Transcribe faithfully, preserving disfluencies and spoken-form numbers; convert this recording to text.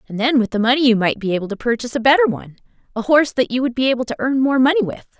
And then with the money you might be able to purchase a better one, a horse that you would be able to earn more money with.